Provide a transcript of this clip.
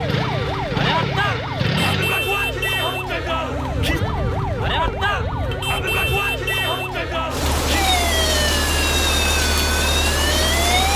(no speech)